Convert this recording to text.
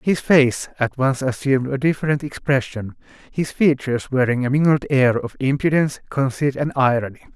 His face at once assumed a different expression, his features wearing a mingled air of impudence, conceit, and irony.